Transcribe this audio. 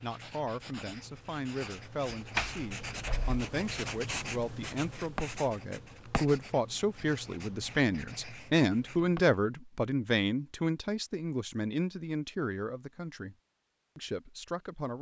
Not far from thence a fine river fell into the sea, on the banks of which dwelt the Anthropophagi who had fought so fiercely with the Spaniards, and who endeavored, but in vain, to entice the Englishmen into the interior of the country. The flagship struck upon a